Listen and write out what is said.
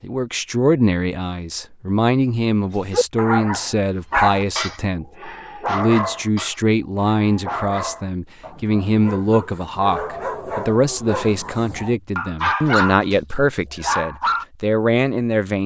They were extraordinary eyes, reminding him of what historians said of Pius X. The lids drew straight lines across them, giving him the look of a hawk, but the rest of the face contradicted them. "They were not yet perfect," he said. "There ran in their veins